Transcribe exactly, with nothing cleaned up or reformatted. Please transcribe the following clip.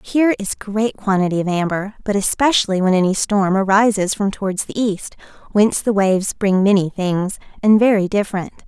Here is great quantity of amber, but especially when any storm arises from towards the east, whence the waves bring many things, and very different.